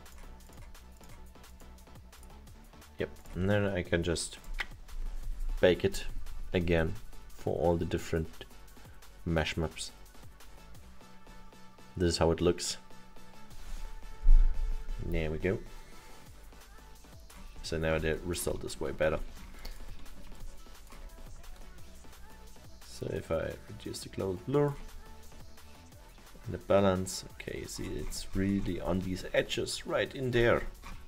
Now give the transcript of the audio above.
Yep, and then I can just bake it again for all the different mesh maps. This is how it looks. There we go. So now the result is way better. So if I reduce the global blur and the balance, okay, you see it's really on these edges right in there.